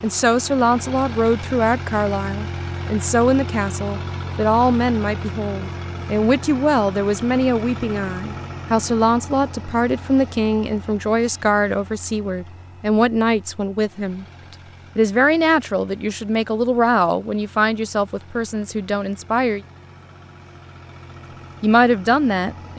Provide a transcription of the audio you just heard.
And so Sir Launcelot rode throughout Carlisle, and so in the castle, that all men might behold. And wit you well there was many a weeping eye, how Sir Launcelot departed from the king and from Joyous Gard over seaward, and what knights went with him. It is very natural that you should make a little row when you find yourself with persons who don't inspire you. You might have done that,